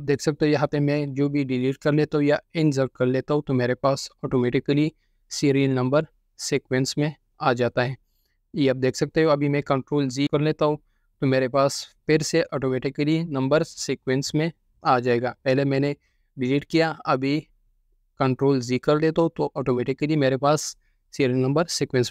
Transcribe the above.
देख सकते हो यहाँ पे मैं जो भी डिलीट कर लेता हूँ या इंसर्ट कर लेता हूँ तो मेरे पास ऑटोमेटिकली सीरियल नंबर सीक्वेंस में आ जाता है। ये आप देख सकते हो। अभी मैं Ctrl+Z कर लेता हूँ तो मेरे पास फिर से ऑटोमेटिकली नंबर सीक्वेंस में आ जाएगा। पहले मैंने डिलीट किया, अभी Ctrl+Z कर लेता हूँ तो ऑटोमेटिकली मेरे पास सीरियल नंबर सीक्वेंस